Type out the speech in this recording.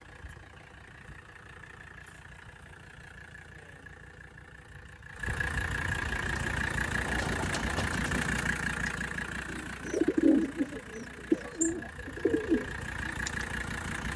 (no speech)